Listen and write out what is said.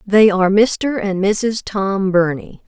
They are Mr. and Mrs. Tom Burney.